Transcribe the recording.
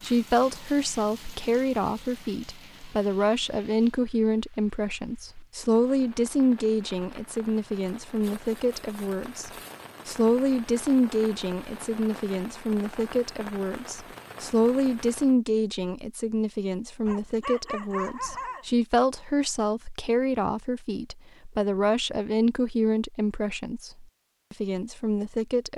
She felt herself carried off her feet by the rush of incoherent impressions, slowly disengaging its significance from the thicket of words. Slowly disengaging its significance from the thicket of words. Slowly disengaging its significance from the thicket of words. She felt herself carried off her feet by the rush of incoherent impressions. Significance from the thicket